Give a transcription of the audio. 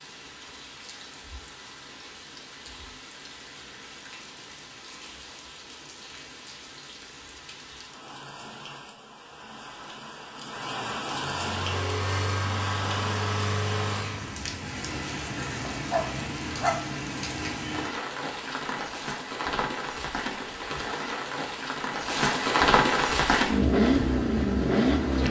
(no speech)